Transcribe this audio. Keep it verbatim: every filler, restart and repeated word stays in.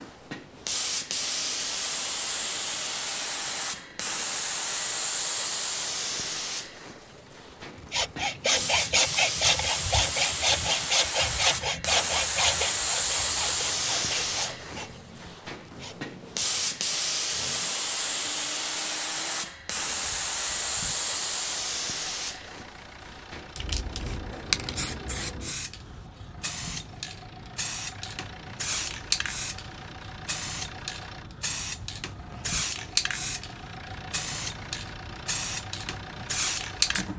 (no speech)